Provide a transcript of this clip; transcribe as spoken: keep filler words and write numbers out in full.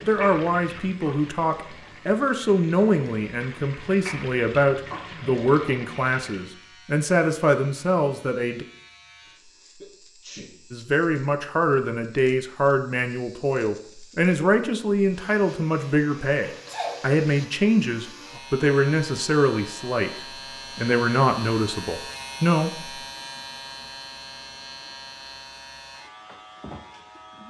There are wise people who talk ever so knowingly and complacently about the working classes, and satisfy themselves that a day is very much harder than a day's hard manual toil, and is righteously entitled to much bigger pay. I had made changes, but they were necessarily slight, and they were not noticeable. No.